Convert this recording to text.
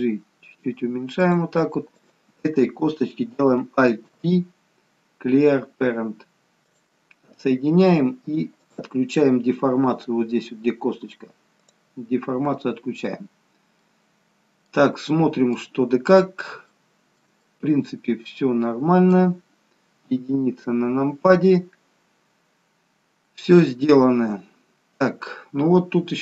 чуть-чуть уменьшаем вот так вот. Этой косточки делаем Alt-T, Clear Parent. Соединяем и отключаем деформацию вот здесь, вот, где косточка. Деформацию отключаем. Так, смотрим, что да как. В принципе, все нормально. Единица на нампаде. Все сделано. Так, ну вот тут еще